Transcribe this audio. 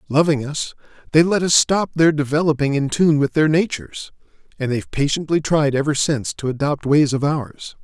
Loving us, they let us stop their developing in tune with their natures, and they've patiently tried ever since to adopt ways of ours.